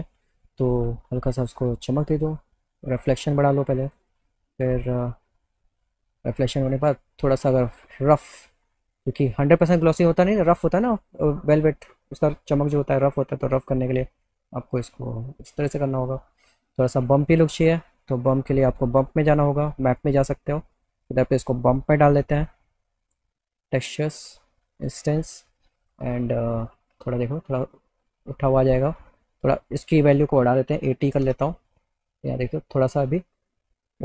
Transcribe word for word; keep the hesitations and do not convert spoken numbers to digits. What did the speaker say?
तो हल्का सा उसको चमक दे दो, रिफ्लेक्शन बढ़ा लो पहले, फिर रिफ्लेक्शन होने के बाद थोड़ा सा अगर रफ़, क्योंकि हंड्रेड परसेंट ग्लॉसी होता नहीं, रफ़ होता है ना वेलवेट, उसका चमक जो होता है रफ़ होता है, तो रफ़ करने के लिए आपको इसको इस तरह से करना होगा। थोड़ा सा बम्पी लुक चाहिए, तो बम्प के लिए आपको बम्प में जाना होगा, मैप में जा सकते हो, इधर पे इसको बम्प में डाल देते हैं, टेक्सचर्स, इंस्टेंस एंड थोड़ा देखो थोड़ा उठा हुआ आ जाएगा, थोड़ा इसकी वैल्यू को बढ़ा देते हैं, एटी कर लेता हूँ, यहाँ देखो थोड़ा सा अभी